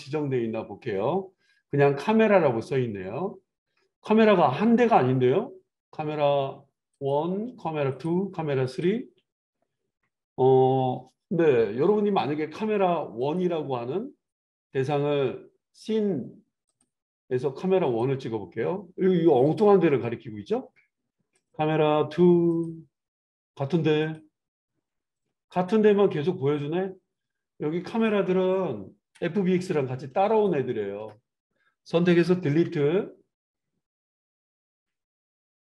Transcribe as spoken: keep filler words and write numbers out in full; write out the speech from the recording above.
지정되어 있나 볼게요. 그냥 카메라라고 써 있네요. 카메라가 한 대가 아닌데요. 카메라 일, 카메라 이, 카메라 삼. 어, 네, 여러분이 만약에 카메라 일이라고 하는 대상을 씬에서 카메라 일을 찍어 볼게요. 이 엉뚱한 데를 가리키고 있죠. 카메라 이 같은데 같은 데만 계속 보여주네. 여기 카메라들은 에프비엑스랑 같이 따라온 애들이에요. 선택해서 딜리트.